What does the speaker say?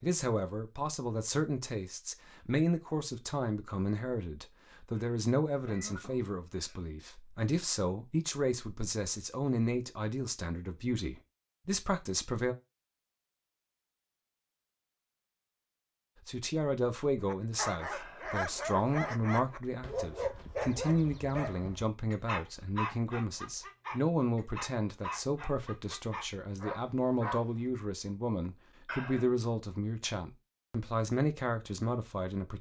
It is, however, possible that certain tastes may in the course of time become inherited, though there is no evidence in favor of this belief, and if so, each race would possess its own innate ideal standard of beauty. This practice prevailed to Tierra del Fuego in the south. They are strong and remarkably active, continually gambling and jumping about and making grimaces. No one will pretend that so perfect a structure as the abnormal double uterus in woman could be the result of mere chance. It implies many characters modified in a